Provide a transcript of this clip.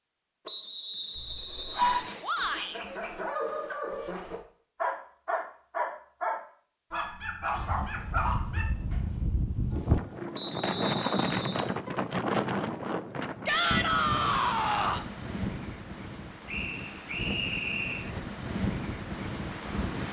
(no speech)